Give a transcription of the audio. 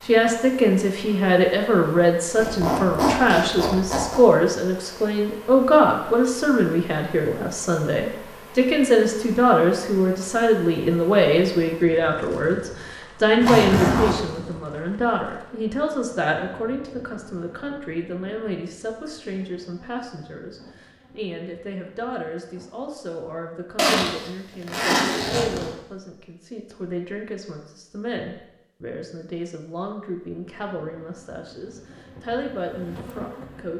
She asked Dickens if he had ever read such infernal trash as Mrs. Gore's, and exclaimed, "Oh God, what a sermon we had here last Sunday." Dickens and his 2 daughters, who were decidedly in the way, as we agreed afterwards, dined by invitation with the mother and daughter. He tells us that, according to the custom of the country, the landladies sup with strangers and passengers, and, if they have daughters, these also are of the company that entertain the pleasant conceits where they drink as much as the men. Bears in the days of long drooping cavalry mustaches, tightly buttoned frock coats,